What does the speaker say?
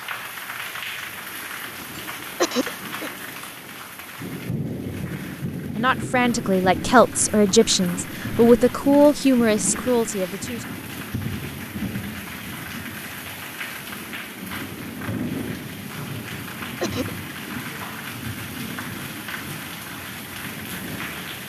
Not frantically like Celts or Egyptians, but with the cool, humorous cruelty of the Teutons.